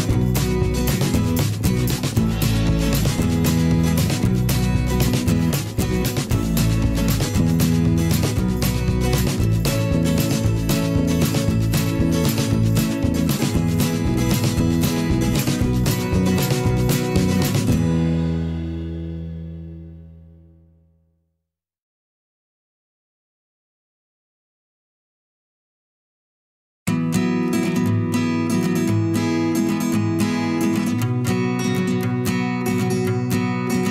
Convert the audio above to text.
(no speech)